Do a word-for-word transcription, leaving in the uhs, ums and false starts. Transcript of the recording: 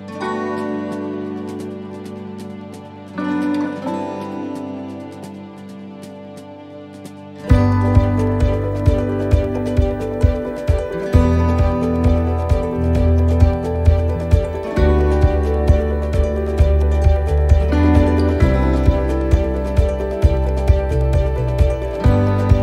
(no speech)